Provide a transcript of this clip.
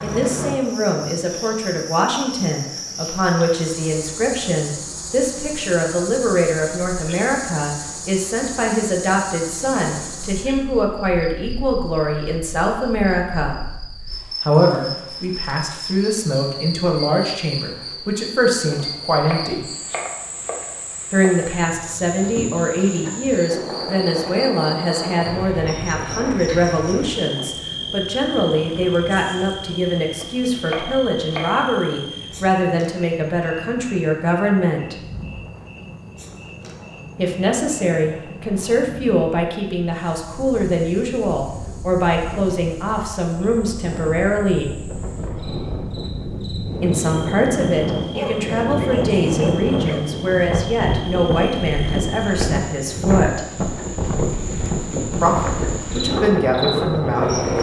In this same room is a portrait of Washington, upon which is the inscription, "This picture of the liberator of North America is sent by his adopted son to him who acquired equal glory in South America." However, we passed through the smoke into a large chamber, which at first seemed quite empty. During the past 70 or 80 years, Venezuela has had more than 100 revolutions, but generally they were gotten up to give an excuse for pillage and robbery, rather than to make a better country or government. If necessary, conserve fuel by keeping the house cooler than usual, or by closing off some rooms temporarily. In some parts of it, you can travel for days in regions where as yet no white man has ever set his foot. Rock, which have been gathered from the mountain